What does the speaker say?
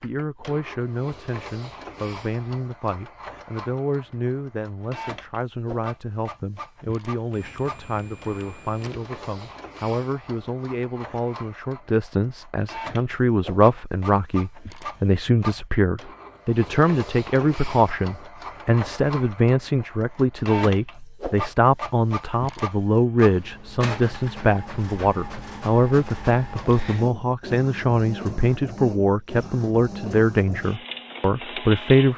The Iroquois showed no intention of abandoning the fight, and the Delawares knew that unless their tribesmen arrived to help them, it would be only a short time before they were finally overcome. However, he was only able to follow them a short distance, as the country was rough and rocky, and they soon disappeared. They determined to take every precaution, and instead of advancing directly to the lake, they stopped on the top of a low ridge some distance back from the water. However, the fact that both the Mohawks and the Shawnees were painted for war kept them alert to their danger. But a fate of